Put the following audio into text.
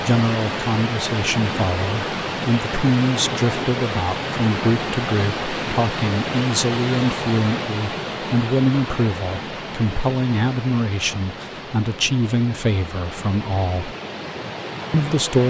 General conversation followed, and the twins drifted about from group to group, talking easily and fluently, and winning approval, compelling admiration, and achieving favor from all. One of the stories